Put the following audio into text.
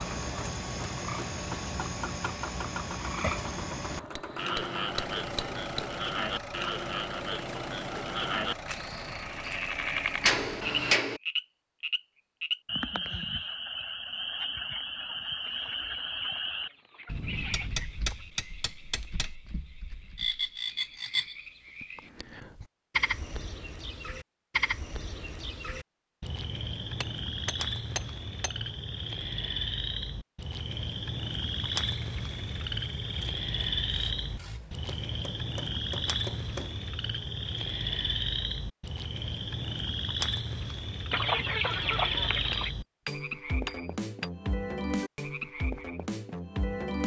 (no speech)